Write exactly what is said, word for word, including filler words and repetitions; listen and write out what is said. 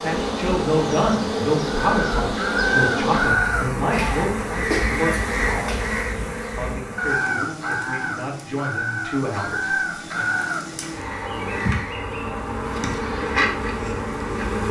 And Joe, no gun, no cover sauce, no chocolate, no light, no course. I'll be clear to you if we do not join them in two hours.